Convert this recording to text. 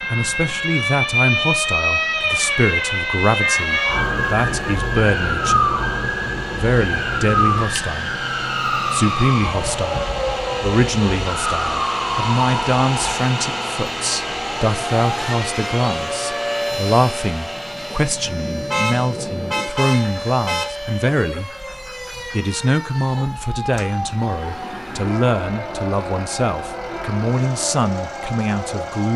and especially that I am hostile to the spirit of gravity. That is bird nature. Verily, deadly hostile, supremely hostile, originally hostile. At my dance frantic foot doth thou cast a glance, laughing, questioning, melting, thrown glance, and verily, it is no commandment for today and tomorrow to learn to love oneself, like a morning sun coming out of gloom.